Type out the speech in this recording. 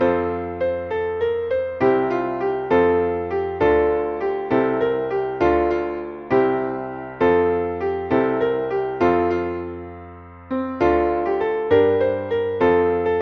(no speech)